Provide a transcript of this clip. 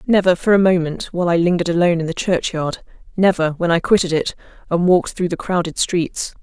Never for a moment while I lingered alone in the churchyard, never when I quitted it and walked through the crowded streets.